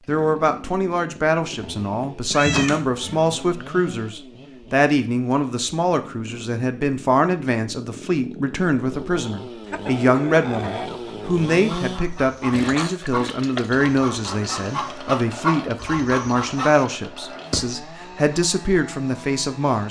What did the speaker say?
There were about 20 large battleships in all, besides a number of small swift cruisers. That evening, one of the smaller cruisers that had been far in advance of the fleet returned with a prisoner, a young red woman, whom they had picked up in a range of hills under the very noses, they said, of a fleet of 3 red Martian battleships. Had disappeared from the face of Mars,